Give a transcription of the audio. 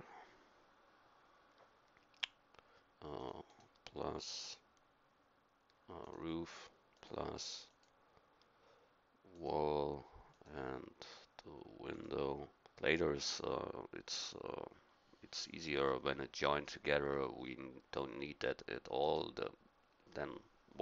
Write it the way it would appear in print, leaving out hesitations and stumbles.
plus roof plus wall, and the window. Later it's easier when it joined together. We don't need that at all. Then